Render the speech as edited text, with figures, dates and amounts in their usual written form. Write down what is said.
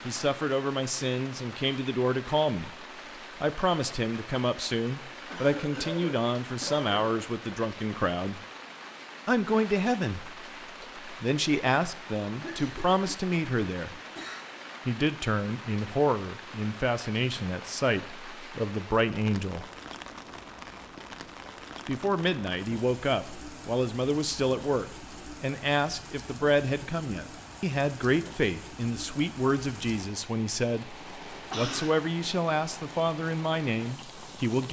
He suffered over my sins and came to the door to call me. I promised him to come up soon, but I continued on for some hours with the drunken crowd. I'm going to heaven. Then she asked them to promise to meet her there. He did turn in horror, in fascination at sight of the bright angel. Before midnight, he woke up, while his mother was still at work, and asked if the bread had come yet. He had great faith in the sweet words of Jesus when he said, "Whatsoever ye shall ask the Father in my name, he will give